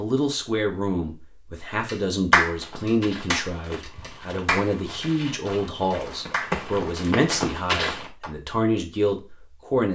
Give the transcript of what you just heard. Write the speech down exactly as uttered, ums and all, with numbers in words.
A little square room with half a dozen doors plainly contrived out of one of the huge old halls, for it was immensely high, and the tarnished gilt cornice